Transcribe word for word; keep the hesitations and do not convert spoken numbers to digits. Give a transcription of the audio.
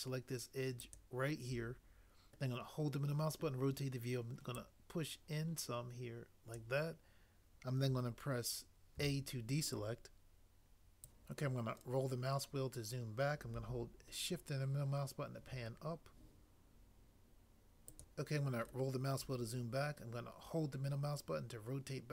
select this edge right here. I'm going to hold them in the mouse button, rotate the view. I'm going to push in some here like that. I'm then going to press A to deselect. Okay, I'm going to roll the mouse wheel to zoom back. I'm going to hold shift and the middle mouse button to pan up. Okay, I'm going to roll the mouse wheel to zoom back. I'm going to hold the middle mouse button to rotate back.